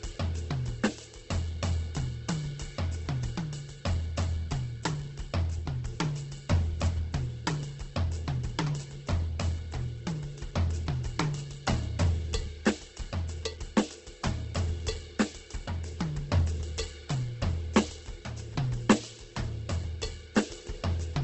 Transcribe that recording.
(no speech)